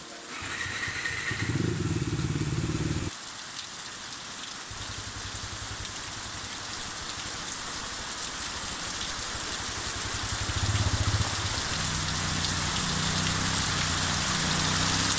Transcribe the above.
(no speech)